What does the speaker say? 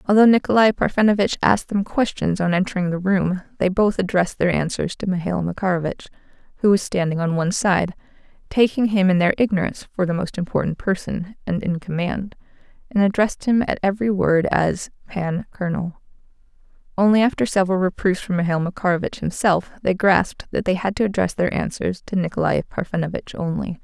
Although Nikolai Parfenovich asked them questions on entering the room, they both addressed their answers to Mikhail Makarovich, who was standing on one side, taking him in their ignorance for the most important person and in command, and addressed him at every word as Pan Colonel. Only after several reproofs from Mikhail Makarovich himself, they grasped that they had to address their answers to Nikolai Parfenovich only.